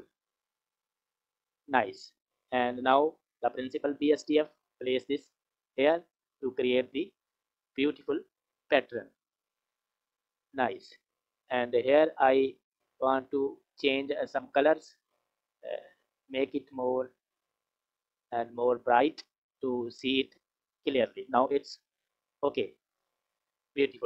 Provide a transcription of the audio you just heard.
Nice. And now the principal BSDF place this here to create the beautiful pattern. Nice. And here I want to change some colors, make it more and more bright to see it clearly. Now it's okay, beautiful.